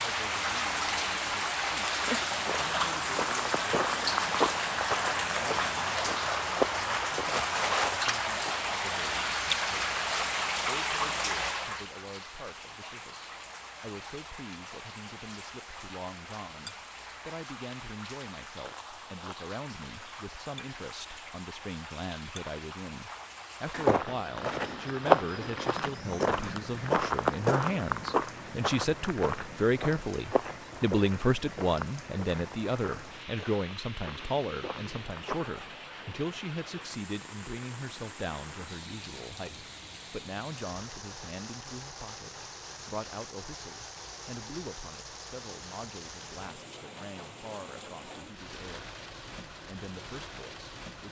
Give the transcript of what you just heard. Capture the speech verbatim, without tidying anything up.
Everybody listening to this podcast, I'm very happy that you are now watching or watching this episode of Both Are Good covered a large part of the surface. I was so pleased at having given the slip to Long John that I began to enjoy myself and look around me with some interest on the strange land that I was in. After a while she remembered that she still held the pieces of mushroom in her hands, and she set to work very carefully, nibbling first at one and then at the other, and growing sometimes taller and sometimes shorter, until she had succeeded in bringing herself down to her usual height. But now John put his hand into his pocket, brought out a whistle, and blew upon it several modulated blasts that rang far across the heated air. And then the first voice, which